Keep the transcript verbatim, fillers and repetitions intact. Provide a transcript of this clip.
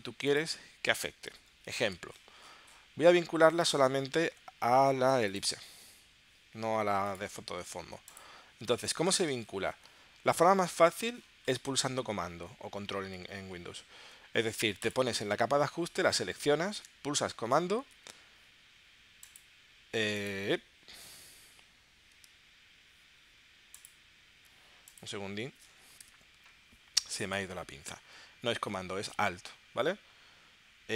tú quieres que afecte. Ejemplo, voy a vincularla solamente a la elipse, no a la de foto de fondo. Entonces, ¿cómo se vincula? La forma más fácil es pulsando comando o control en, en Windows. Es decir, te pones en la capa de ajuste, la seleccionas, pulsas comando, eh, un segundín, se me ha ido la pinza. No es comando, es alt, ¿vale?